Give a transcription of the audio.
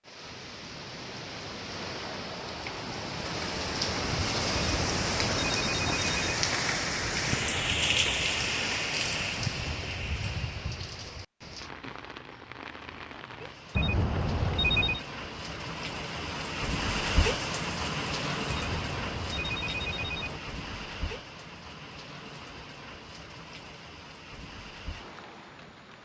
(no speech)